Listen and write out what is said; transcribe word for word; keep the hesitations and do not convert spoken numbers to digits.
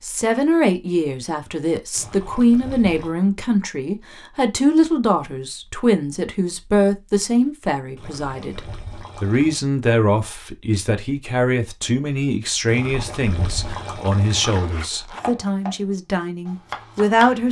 Seven or eight years after this, the queen of a neighbouring country had two little daughters, twins, at whose birth the same fairy presided. The reason thereof is that he carrieth too many extraneous things on his shoulders. The time she was dining, without her